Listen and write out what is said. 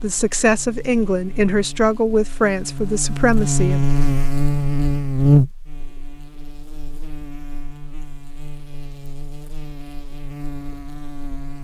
the success of England in her struggle with France for the supremacy of